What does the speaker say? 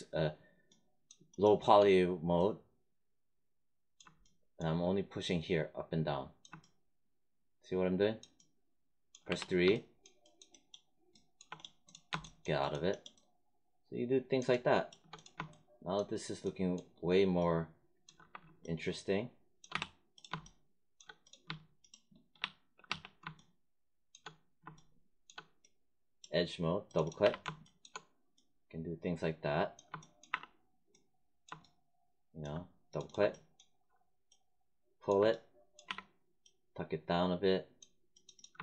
low poly mode, and I'm only pushing here up and down. See what I'm doing? Press 3, get out of it. So you do things like that. Now this is looking way more interesting. Edge mode, double click. Can do things like that. You know, double click, pull it, tuck it down a bit,